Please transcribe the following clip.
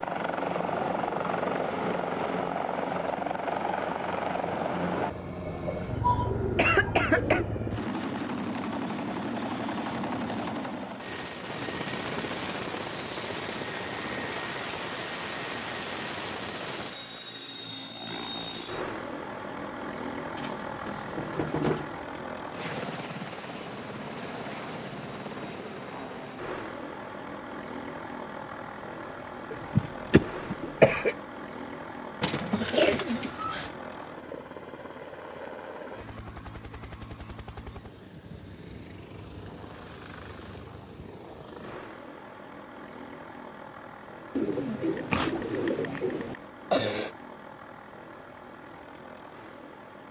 (no speech)